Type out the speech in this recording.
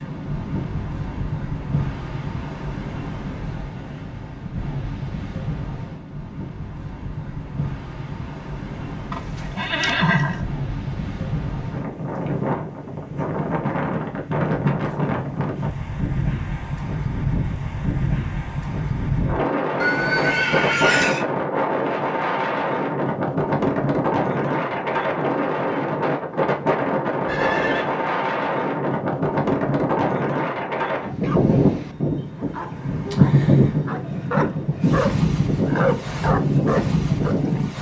(no speech)